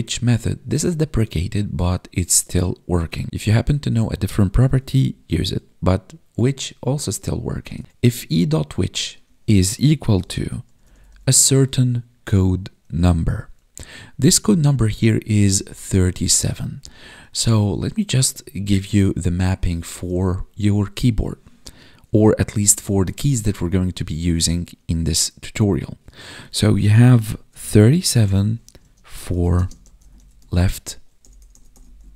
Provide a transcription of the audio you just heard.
Each method, this is deprecated, but it's still working. If you happen to know a different property, use it, but which also still working. If e.which is equal to a certain code number, this code number here is 37. So let me just give you the mapping for your keyboard, or at least for the keys that we're going to be using in this tutorial. So you have 37 for left